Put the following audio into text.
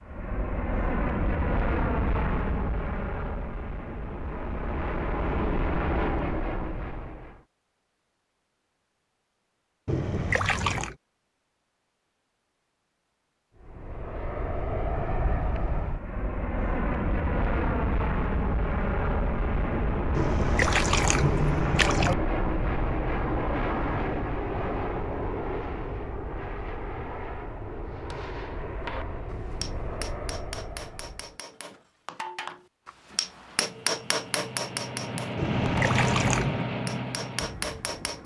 (no speech)